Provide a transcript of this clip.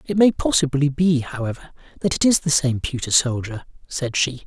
"It may possibly be, however, that it is the same pewter soldier," said she.